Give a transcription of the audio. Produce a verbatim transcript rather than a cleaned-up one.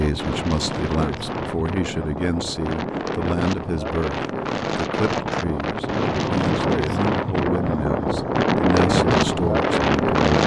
days which must elapse before he should again see the land of his birth, the clipped trees, the leaves where the whole windmills, the nests of the storks, and the